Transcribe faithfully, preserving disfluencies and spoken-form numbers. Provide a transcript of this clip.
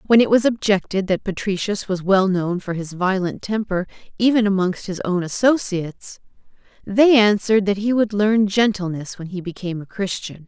When it was objected that Patricius was well known for his violent temper even amongst his own associates, they answered that he would learn gentleness when he became a Christian.